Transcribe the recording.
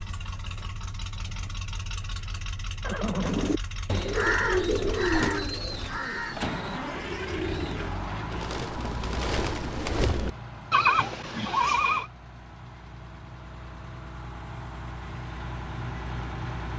(no speech)